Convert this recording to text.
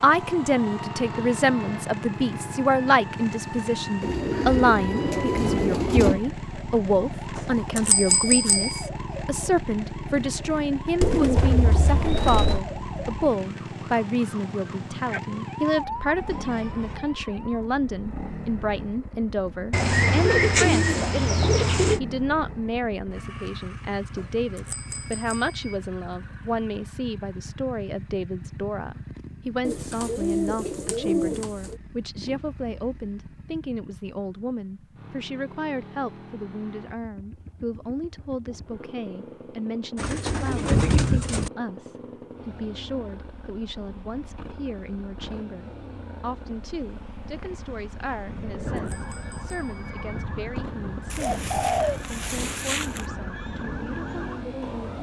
I condemn you to take the resemblance of the beasts you are like in disposition. A lion, because of your fury. A wolf, on account of your greediness. A serpent, for destroying him who has been your second father. A bull, by reason of your brutality. He lived part of the time in the country near London, in Brighton, in Dover, and in France and Italy. He did not marry on this occasion, as did David, but how much he was in love, one may see by the story of David's Dora. He went softly and knocked at the chamber door, which Giroflée opened, thinking it was the old woman, for she required help for the wounded arm, who have only to hold this bouquet and mention which flower is thinking of us, and be assured that we shall at once appear in your chamber. Often, too, Dickens' stories are, in a sense, sermons against very human sins, and transforming herself into a beautiful little